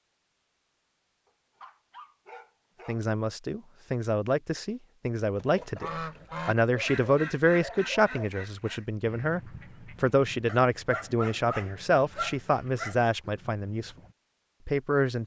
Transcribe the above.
Things I must do, things I would like to see, things I would like to do. Another she devoted to various good shopping addresses which had been given her, for though she did not expect to do any shopping herself, she thought Mrs. Ashe might find them useful. Papers and